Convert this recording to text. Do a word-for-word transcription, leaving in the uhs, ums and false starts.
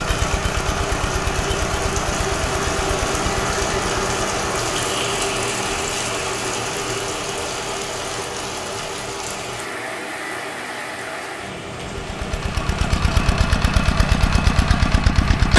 (no speech)